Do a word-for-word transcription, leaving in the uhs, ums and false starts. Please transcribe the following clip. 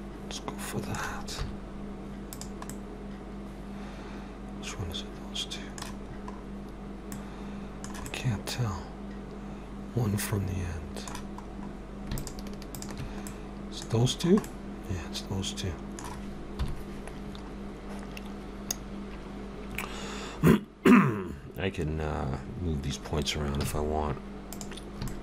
Let's go for that. Which one is it? Those two. I can't tell. One from the end. Is it those two? Yeah, it's those two. I can uh, move these points around if I want.